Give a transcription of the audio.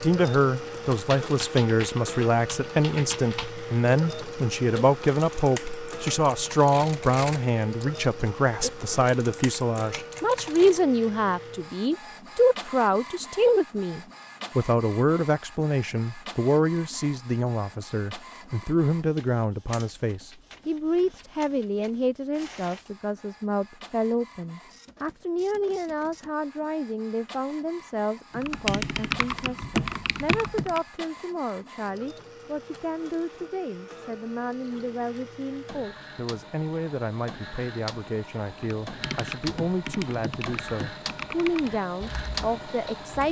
It seemed to her those lifeless fingers must relax at any instant, and then, when she had about given up hope, she saw a strong brown hand reach up and grasp the side of the fuselage. "Much reason you have to be too proud to stay with me." Without a word of explanation, the warriors seized the young officer and threw him to the ground upon his face. He breathed heavily and hated himself because his mouth fell open. After nearly an hour's hard riding, they found themselves uncaught at Winchester. "Never put off till tomorrow, Charlie, what you can do today," said the man in the velveteen coat. "If there was any way that I might repay the obligation I feel, I should be only too glad to do so." Cooling down off the excitement